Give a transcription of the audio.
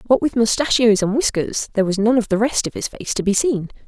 What with mustachios and whiskers, there was none of the rest of his face to be seen.